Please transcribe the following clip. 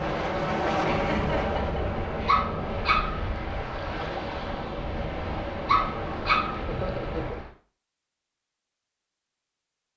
(no speech)